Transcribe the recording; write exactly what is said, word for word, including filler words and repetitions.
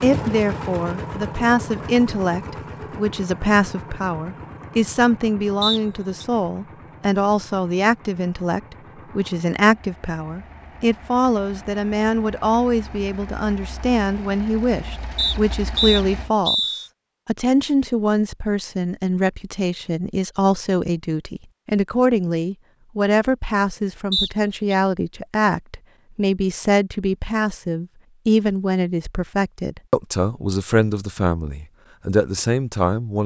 If, therefore, the passive intellect, which is a passive power, is something belonging to the soul, and also the active intellect, which is an active power, it follows that a man would always be able to understand when he wished, which is clearly false. Attention to one's person and reputation is also a duty, and accordingly, whatever passes from potentiality to act may be said to be passive even when it is perfected. The doctor was a friend of the family, and at the same time one